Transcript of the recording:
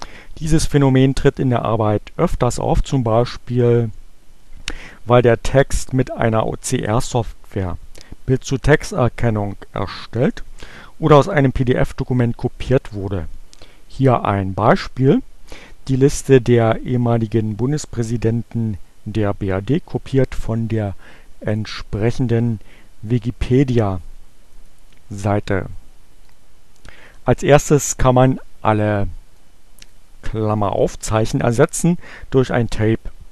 Dieses Phänomen tritt in der Arbeit öfters auf, zum Beispiel, weil der Text mit einer OCR-Software Bild-zu-Text-Erkennung erstellt oder aus einem PDF-Dokument kopiert wurde. Hier ein Beispiel: Die Liste der ehemaligen Bundespräsidenten der BRD, kopiert von der entsprechenden Wikipedia-Seite. Als erstes kann man alle Klammer auf Zeichen ersetzen durch ein Tape.